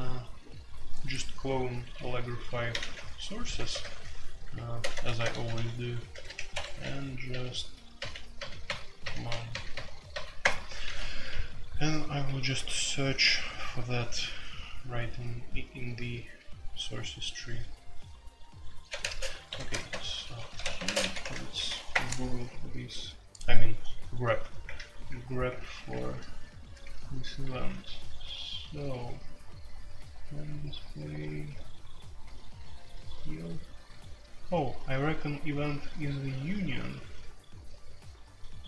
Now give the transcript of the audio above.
just clone Allegro 5 sources, as I always do, and just come on. And I will just search for that right in the sources tree. Okay, so here, let's Google for this. I mean, grep for this event. So, and display here. Oh, I reckon event is the union.